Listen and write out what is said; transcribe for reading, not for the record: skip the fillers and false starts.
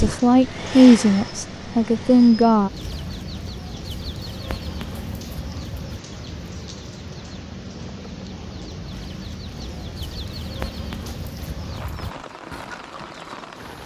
The slight haziness, like a thin gauze.